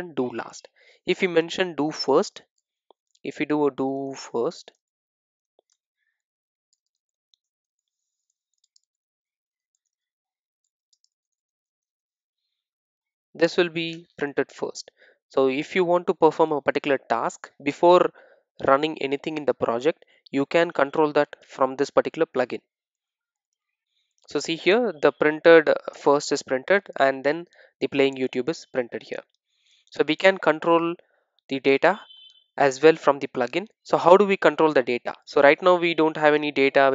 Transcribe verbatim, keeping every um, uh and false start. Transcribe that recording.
do last. If we mention do first, if we do a do first, this will be printed first. So if you want to perform a particular task before running anything in the project, you can control that from this particular plugin. So see here, the printed first is printed and then the playing YouTube is printed here. So we can control the data as well from the plugin. So how do we control the data? So right now we don't have any data